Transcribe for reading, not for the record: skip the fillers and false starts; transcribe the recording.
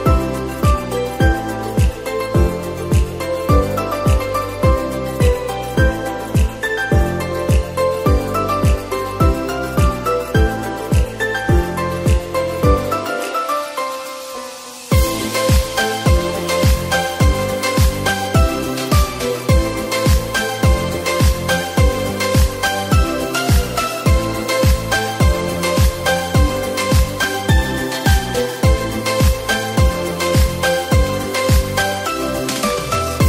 (no speech)